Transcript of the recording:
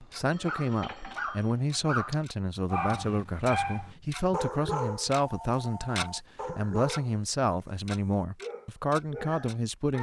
Sancho came up, and when he saw the countenance of the bachelor Carrasco, he fell to crossing himself 1,000 times, and blessing himself as many more. If Carden cut on his pudding